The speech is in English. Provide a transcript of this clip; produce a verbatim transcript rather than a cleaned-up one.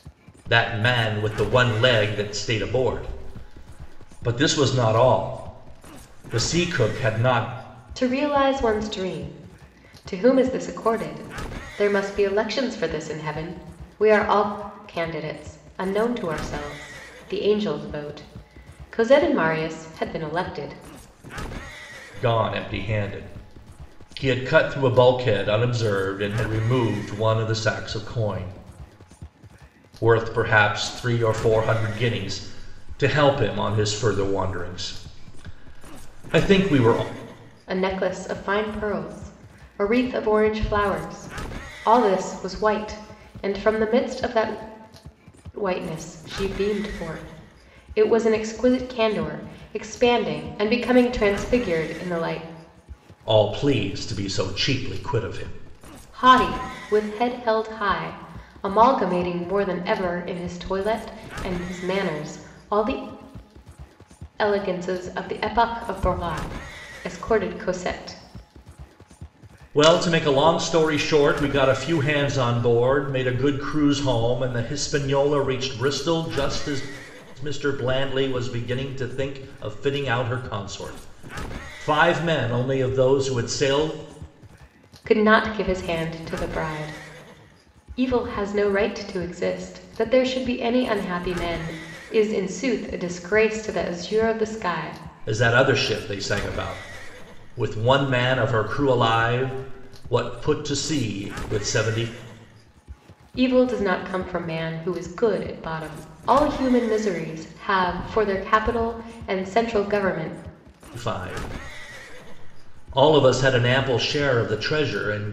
that man with the one leg that stayed aboard. But this was not all. The sea cook had not... To realize one's dream. To whom is this accorded? There must be elections for this in heaven. We are all candidates, unknown to ourselves. The angels vote. Cosette and Marius had been elected. Gone empty-handed. He had cut through a bulkhead unobserved and had removed one of the sacks of coin, worth perhaps three or four hundred guineas, to help him on his further wanderings. I think we were... A necklace of fine pearls, a wreath of orange flowers. All this was white, and from the midst of that whiteness she beamed forth. It was an exquisite candor, expanding and becoming transfigured in the light. All pleased to be so cheaply quit of him. Haughty, with head held high, amalgamating more than ever in his toilette and his manners all the elegances of the epoch of Borlai, escorted Cosette. Well, to make a long story short, we got a few hands on board, made a good cruise home, and the Hispaniola reached Bristol just as Mister Blandly was beginning to think of fitting out her consort. Five men only of those who had sailed could not give his hand to the bride. Evil has no right to exist. That there should be any unhappy men is in sooth a disgrace to the azure of the sky. As that other ship they sang about, with one man of her crew alive, what put to sea with seventy... Evil does not come from man, who is good at bottom. All human miseries have for their capital and central government. Five. All of us had an ample share of the treasure, and